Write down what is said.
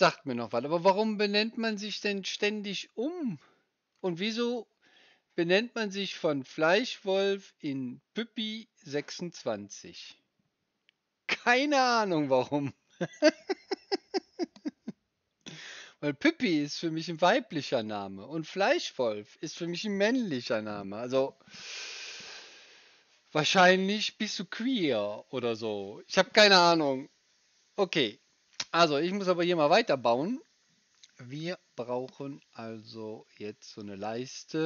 Sagt mir noch was. Aber warum benennt man sich denn ständig um? Und wieso benennt man sich von Fleischwolf in Püppi 26? Keine Ahnung warum. Weil Püppi ist für mich ein weiblicher Name und Fleischwolf ist für mich ein männlicher Name. Also wahrscheinlich bist du queer oder so. Ich habe keine Ahnung. Okay, also ich muss aber hier mal weiterbauen. Wir brauchen also jetzt so eine Leiste.